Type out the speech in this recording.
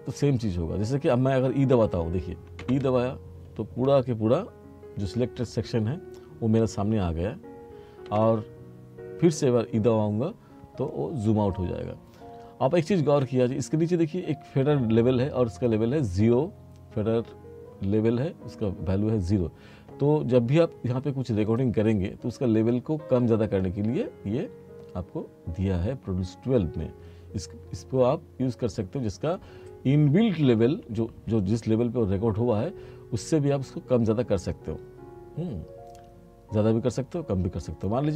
तो सेम चीज़ होगा। जैसे कि अब मैं अगर ई दबाता हूँ, देखिए ई दबाया तो पूरा के पूरा जो सिलेक्टेड सेक्शन है वो मेरे सामने आ गया, और फिर से अगर ई दबाऊँगा तो वो जूम आउट हो जाएगा। आप एक चीज़ गौर किया, इसके नीचे देखिए एक फेडर लेवल है और इसका लेवल है 0, फेडर लेवल है, उसका वैल्यू है 0। तो जब भी आप यहाँ पे कुछ रिकॉर्डिंग करेंगे तो उसका लेवल को कम ज़्यादा करने के लिए ये आपको दिया है प्रोड्यूस 12 में। इसको आप यूज़ कर सकते हो, जिसका इनबिल्ट लेवल जो जिस लेवल पे रिकॉर्ड हुआ है उससे भी आप उसको कम ज़्यादा कर सकते हो। ज़्यादा भी कर सकते हो, कम भी कर सकते हो। मान लीजिए